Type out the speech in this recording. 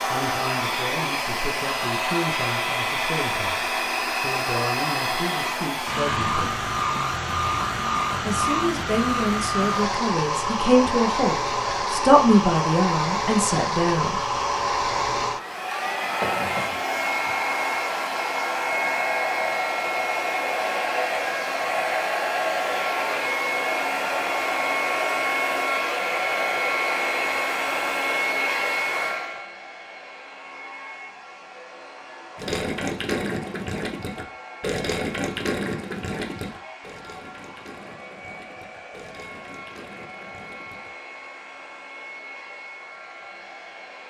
Sometimes the ants will pick up the return path at the same time, so that there are now 2 distinct segments. As soon as Benny unslowed the colours, he came to a halt, stopped me by the arm, and sat down.